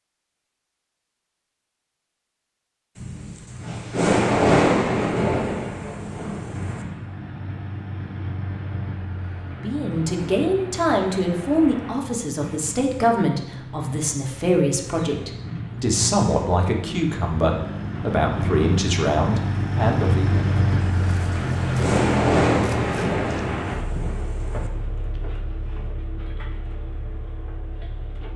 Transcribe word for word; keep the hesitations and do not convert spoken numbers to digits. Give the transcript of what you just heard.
Being to gain time to inform the officers of the state government of this nefarious project. It is somewhat like a cucumber, about three inches round and of